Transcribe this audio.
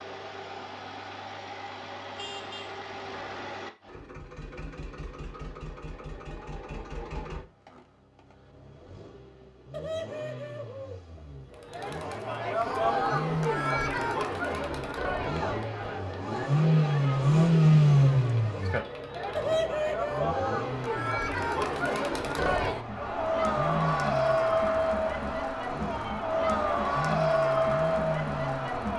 (no speech)